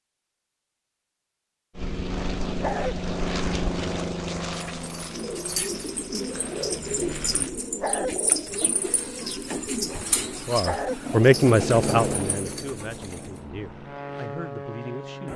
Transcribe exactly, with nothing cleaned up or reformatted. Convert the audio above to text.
Wow, we're making myself out, man. It's too imaginative deer. I heard the bleating of sheep.